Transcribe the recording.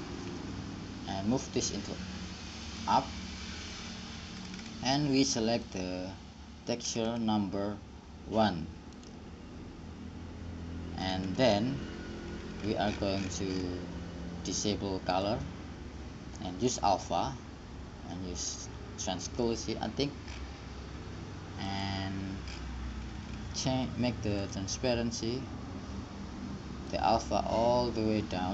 and move this into up, and we select the texture number 1, and then we are going to disable color and use alpha and use transparency, I think, and make the transparency, the alpha all the way down.